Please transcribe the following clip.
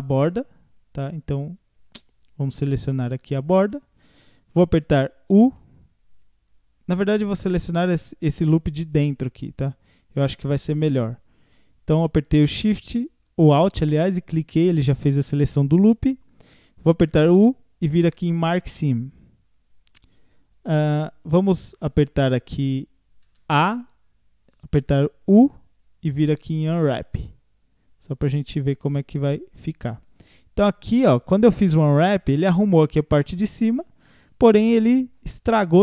borda, tá? Então, vamos selecionar aqui a borda. Vou apertar U. Na verdade, eu vou selecionar esse loop de dentro aqui, tá? Eu acho que vai ser melhor. Então, apertei o Shift, o Alt, aliás, e cliquei, ele já fez a seleção do loop. Vou apertar U e vir aqui em Mark Seam. Vamos apertar aqui A, apertar U e vir aqui em Unwrap. Só para a gente ver como é que vai ficar. Então aqui, ó, quando eu fiz o Unwrap, ele arrumou aqui a parte de cima, porém ele estragou